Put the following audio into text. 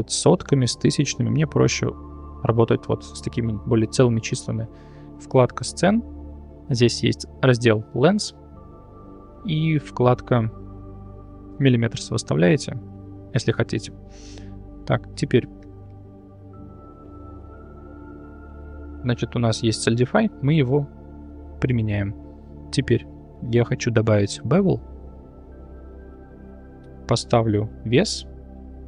С сотками, с тысячными мне проще работать вот с такими более целыми числами. Вкладка сцен. Здесь есть раздел Lens и вкладка миллиметр сопоставляете, если хотите. Так, теперь. Значит, у нас есть Solidify, мы его применяем. Теперь я хочу добавить bevel. Поставлю вес.